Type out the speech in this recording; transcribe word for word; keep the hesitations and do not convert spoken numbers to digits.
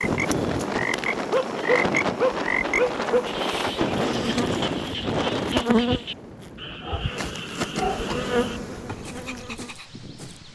(no speech)